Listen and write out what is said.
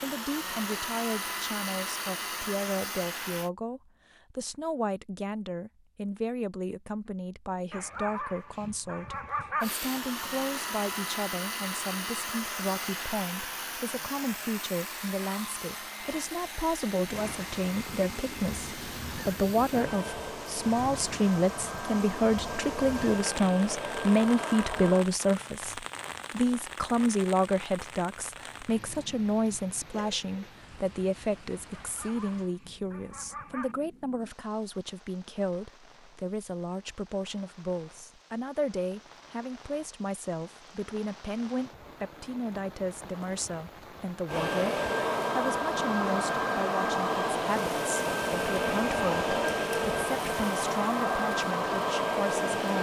In the deep and retired channels of Tierra del Fuego, the snow-white gander, invariably accompanied by his darker consort, and standing close by each other on some distant rocky point, is a common feature in the landscape. It is not possible to ascertain their thickness, but the water of small streamlets can be heard trickling through the stones many feet below the surface. These clumsy loggerhead ducks make such a noise and splashing that the effect is exceedingly curious. From the great number of cows which have been killed, there is a large proportion of bulls. Another day, having placed myself between a penguin Peptinoditis demersa and the warbler, I was much amused by watching its habits and to account for it, except from the strong attachment which horses own